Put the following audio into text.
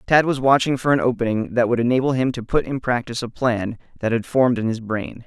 Tad was watching for an opening that would enable him to put in practice a plan that had formed in his brain.